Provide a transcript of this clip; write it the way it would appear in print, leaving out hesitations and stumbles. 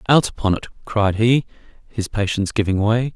"Out upon it!" cried he, his patience giving way.